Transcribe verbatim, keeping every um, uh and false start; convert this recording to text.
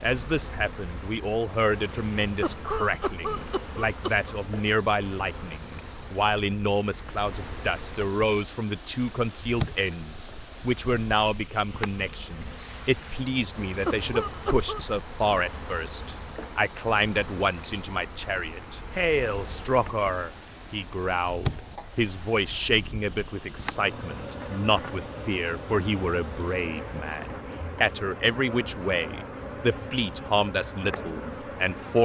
As this happened, we all heard a tremendous crackling, like that of nearby lightning, while enormous clouds of dust arose from the two concealed ends, which were now become connections. It pleased me that they should have pushed so far at first. I climbed at once into my chariot. "Hail, Strokar," he growled, his voice shaking a bit with excitement, not with fear, for he were a brave man. Scatter every which way. The fleet harmed us little, and for